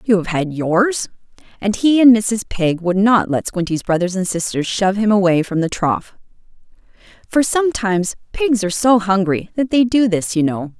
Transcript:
You have had yours." And he and Mrs. Pig would not let Squinty's brothers and sisters shove him away from the trough. For sometimes pigs are so hungry that they do this, you know.